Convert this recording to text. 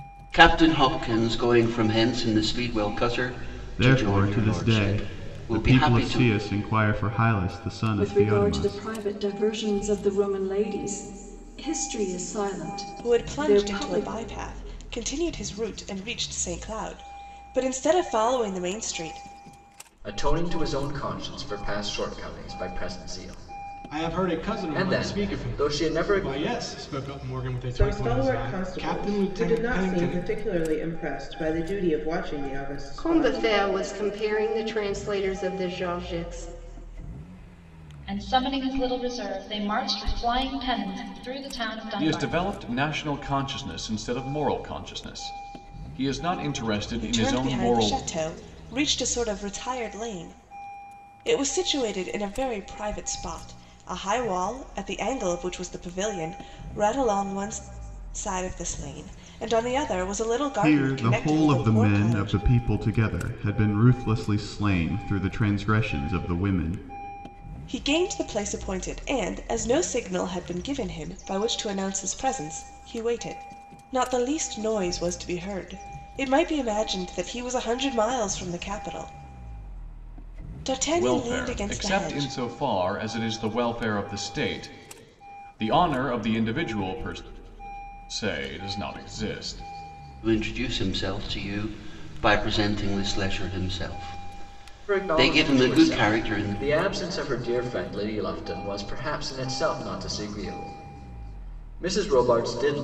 Captain Hopkins, going from hence in the Speedwell cutter, therefore to this day, the people of Cius inquire for Hylas, the son of Theodamas. With regard to the private diversions of the Roman ladies, history is silent. Who had plunged into a bypath, continued his route and reached St. Cloud, but instead of following the main street, atoning to his own conscience for past shortcomings by present zeal. I have heard a cousin of mine speak of him. Though she had never... Why, yes, spoke up Morgan with a twinkle in his eye. Captain Lieutenant did not seem particularly impressed by the duty of watching the August. Combeferre was comparing the translators of the Georgics. And summoning his little reserve, they marched with flying pennons through the town of Dunbar. He has developed national consciousness instead of moral consciousness. He is not interested in his own moral... He turned behind the chateau, reached a sort of retired lane. It was situated in a very private spot. A high wall, at the angle of which was the pavilion, ran along one side of this lane, and on the other was a little garden. Here the whole of the men of the people together had been ruthlessly slain through the transgressions of the women. He gained the place appointed, and, as no signal had been given him by which to announce his presence, he waited. Not the least noise was to be heard. It might be imagined that he was 100 miles from the capital. D'Artagnan leaned against the hedge. Except insofar as it is the welfare of the state. The honor of the individual per se does not exist. To introduce himself to you by presenting this letter himself. They give him a good character in the absence of her dear friend Lady Lufton was perhaps in itself not disagreeable. Mrs. Robarts did